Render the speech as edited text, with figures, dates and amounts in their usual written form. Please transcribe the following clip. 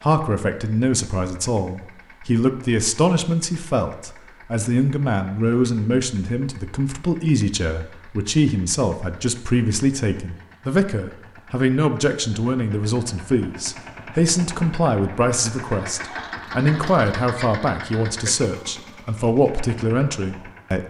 Harker affected no surprise at all. He looked the astonishment he felt as the younger man rose and motioned him to the comfortable easy-chair which he himself had just previously taken. The vicar, having no objection to earning the resultant fees, hastened to comply with Bryce's request, and inquired how far back he wanted to search, and for what particular entry.